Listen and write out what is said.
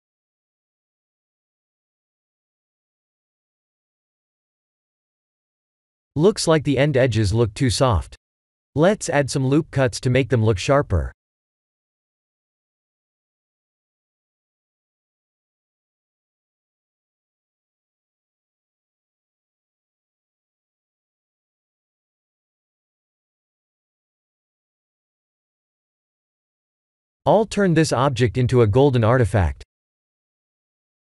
Looks like the end edges look too soft. Let's add some loop cuts to make them look sharper. I'll turn this object into a golden artifact.